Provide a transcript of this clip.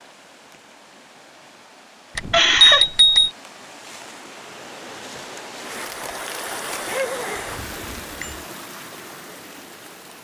(no speech)